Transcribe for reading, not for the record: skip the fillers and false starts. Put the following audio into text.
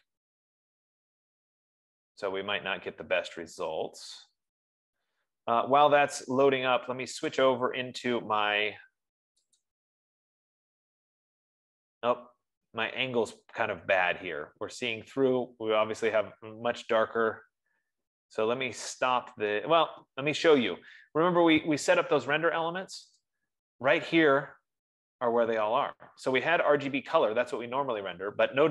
So we might not get the best results. While that's loading up, let me switch over into my, my angle's kind of bad here. We're seeing through, we obviously have much darker. So let me stop the, well, let me show you. Remember we set up those render elements? Right here are where they all are. So we had RGB color, that's what we normally render, but notice